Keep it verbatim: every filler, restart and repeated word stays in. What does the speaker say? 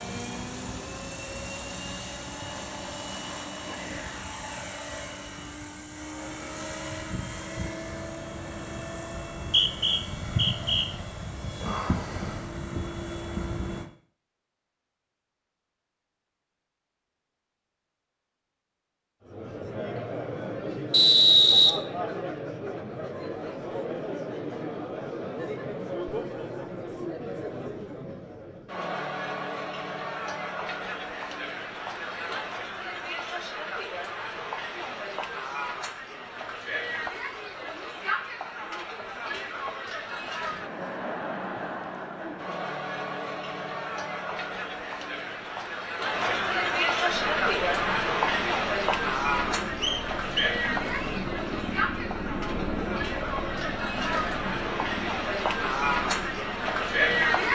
(no speech)